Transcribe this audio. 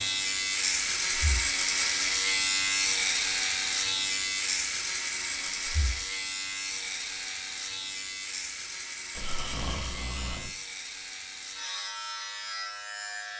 (no speech)